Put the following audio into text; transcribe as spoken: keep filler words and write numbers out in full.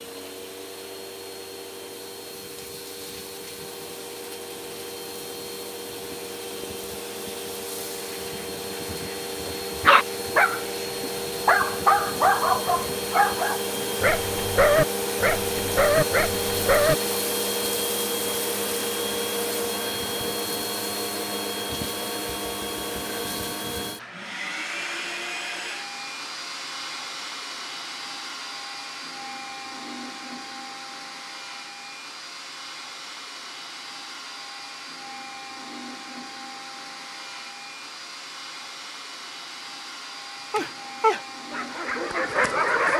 Ah!